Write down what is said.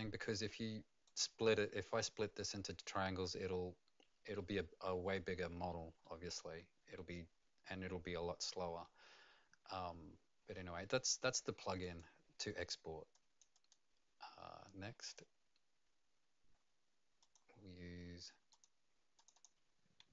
because if you split it, if I split this into triangles, it'll be a way bigger model, obviously. It'll be a lot slower. But anyway, that's the plugin to export. Next, we'll use